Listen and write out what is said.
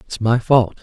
It's my fault.